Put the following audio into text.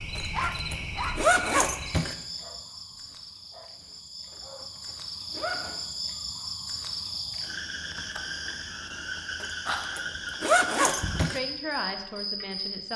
Straightened her eyes towards the mansion itself.